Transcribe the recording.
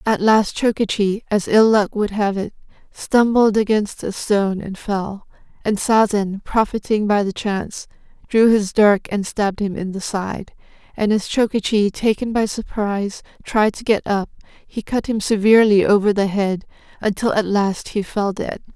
At last Chokichi, as ill luck would have it, stumbled against a stone and fell, and Sazen, profiting by the chance, drew his dirk and stabbed him in the side, and as Chokichi, taken by surprise, tried to get up, he cut him severely over the head, until at last he fell dead.